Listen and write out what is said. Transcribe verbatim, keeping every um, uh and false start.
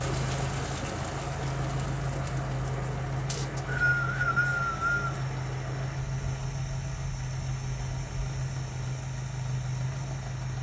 (no speech)